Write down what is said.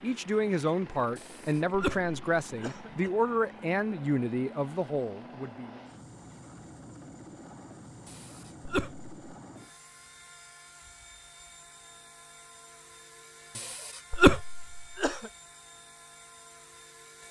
each doing his own part and never transgressing, the order and unity of the whole would be.